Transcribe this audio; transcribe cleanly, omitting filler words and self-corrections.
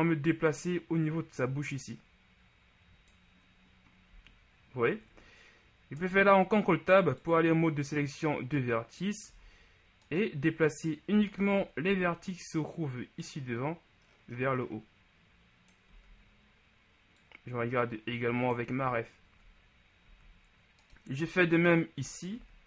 On va me déplacer au niveau de sa bouche ici. Vous voyez? Je peux faire là en CTRL Tab pour aller en mode de sélection de vertices et déplacer uniquement les vertices qui se trouvent ici devant vers le haut. Je regarde également avec ma ref. Je fais de même ici